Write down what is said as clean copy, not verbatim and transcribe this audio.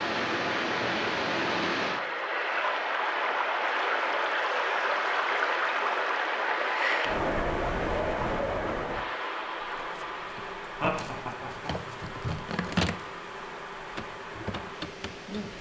(no speech)